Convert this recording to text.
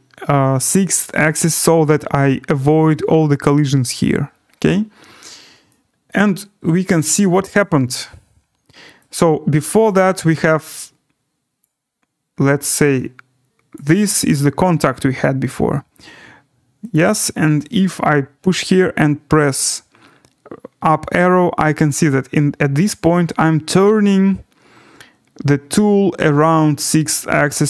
6th axis so that I avoid all the collisions here, okay? And we can see what happened. So before that we have, let's say, this is the contact we had before. Yes, and if I push here and press up arrow, I can see that at this point I'm turning the tool around 6th axis